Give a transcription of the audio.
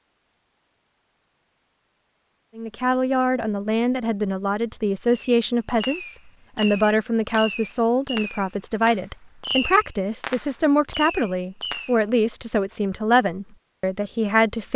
The cattle yard on the land that had been allotted to the association of peasants, and the butter from the cows was sold and the profits divided. In practice, the system worked capitally, or at least so it seemed to Levin. That he had to